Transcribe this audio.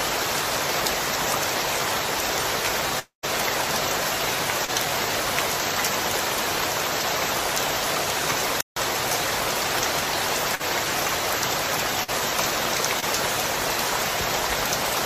(no speech)